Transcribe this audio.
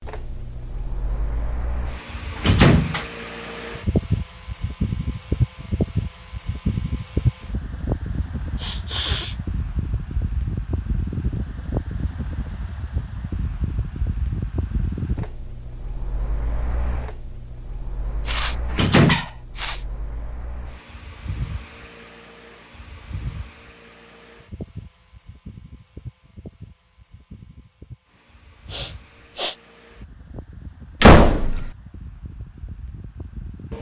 (no speech)